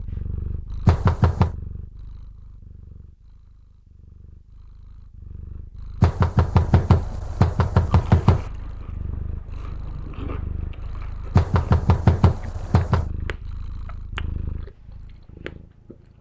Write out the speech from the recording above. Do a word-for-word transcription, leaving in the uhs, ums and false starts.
(no speech)